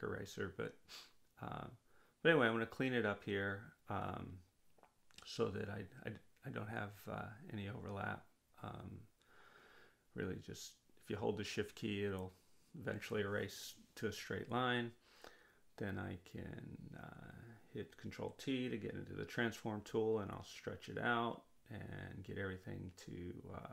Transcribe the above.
eraser, but anyway, I'm going to clean it up here so that I don't have any overlap. Really just, if you hold the shift key, it'll eventually erase to a straight line. Then I can hit Control T to get into the transform tool, and I'll stretch it out and get everything to